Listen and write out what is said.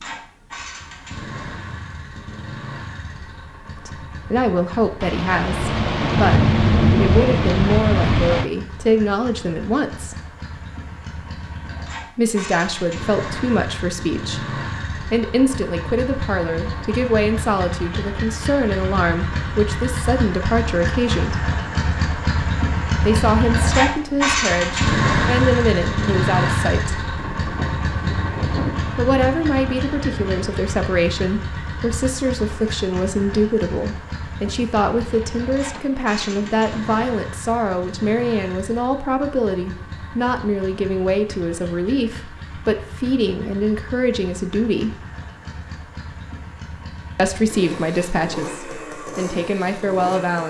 And I will hope that he has, but it would have been more like Willoughby to acknowledge them at once. Mrs. Dashwood felt too much for speech, and instantly quitted the parlor to give way in solitude to the concern and alarm which this sudden departure occasioned. They saw him step into his carriage, and in a minute he was out of sight. But whatever might be the particulars of their separation, her sister's affliction was indubitable, and she thought with the tenderest compassion of that violent sorrow which Marianne was in all probability not merely giving way to as a relief, but feeding and encouraging as a duty. Just received my dispatches, and taken my farewell of Alan.